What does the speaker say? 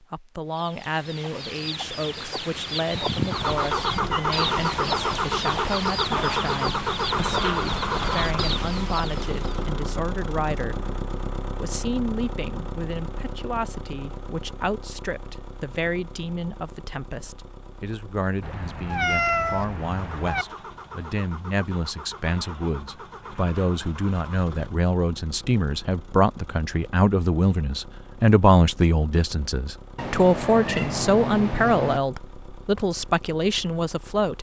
up the long avenue of aged oaks which led from the forest to the main entrance of the Château Metzengerstein, a steed, bearing an unbonneted and disordered rider, was seen leaping with an impetuosity which outstripped the very demon of the tempest. It is regarded as being yet far wild west, a dim, nebulous expanse of woods, by those who do not know that railroads and steamers have brought the country out of the wilderness and abolished the old distances. To a fortune so unparalleled, little speculation was afloat